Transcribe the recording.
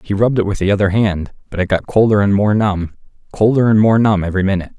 He rubbed it with the other hand, but it got colder and more numb every minute.